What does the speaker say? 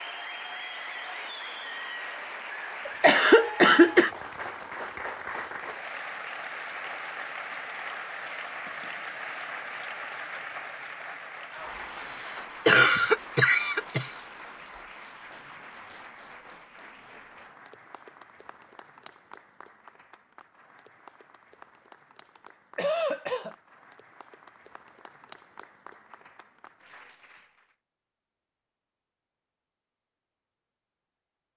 (no speech)